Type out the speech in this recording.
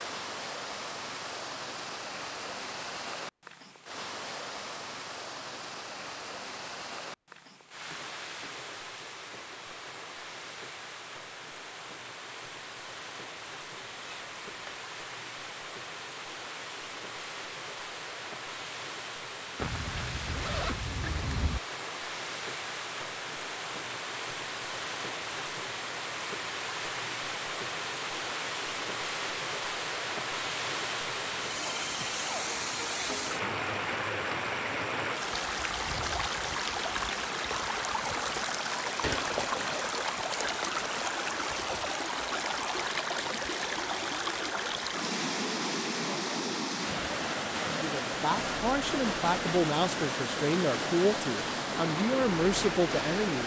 Harsh and implacable monsters restrain their cruelty, and we are merciful to enemies.